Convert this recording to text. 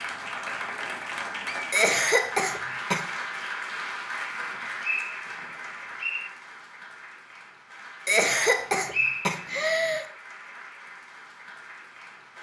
(no speech)